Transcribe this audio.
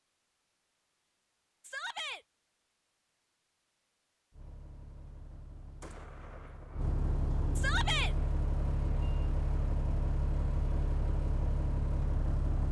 Stop it! Stop it!